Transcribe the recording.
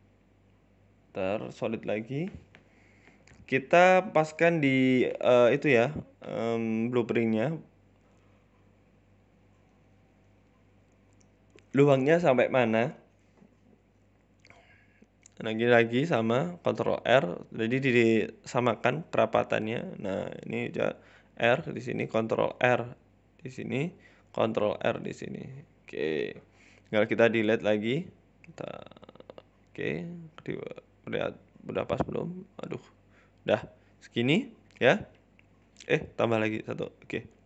Solid lagi. Kita paskan di itu ya, blueprintnya. Luangnya sampai mana? Lagi sama Ctrl R, jadi disamakan kerapatannya. Nah, ini R di sini, Ctrl R di sini, Ctrl R di sini. Oke. Tinggal kita delete lagi. Oke, udah pas belum? Aduh. Udah segini ya. Tambah lagi 1. Oke.